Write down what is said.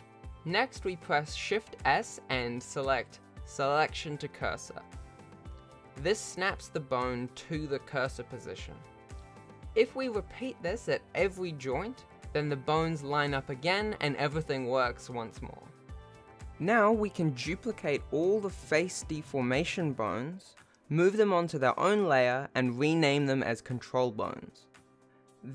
Next, we press Shift S and select Selection to Cursor. This snaps the bone to the cursor position. If we repeat this at every joint, then the bones line up again and everything works once more. Now we can duplicate all the face deformation bones, move them onto their own layer, and rename them as control bones.